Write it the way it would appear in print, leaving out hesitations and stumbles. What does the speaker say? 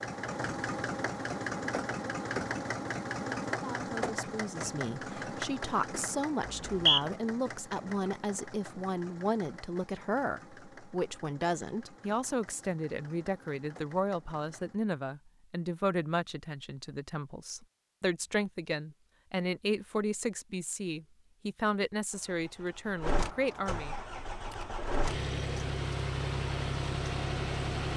Papa displeases me. She talks so much too loud and looks at one as if one wanted to look at her, which one doesn't. He also extended and redecorated the royal palace at Nineveh and devoted much attention to the temples. Gathered strength again, and in 846 BC, he found it necessary to return with a great army